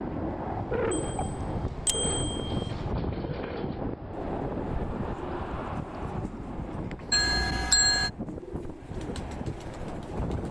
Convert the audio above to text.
(no speech)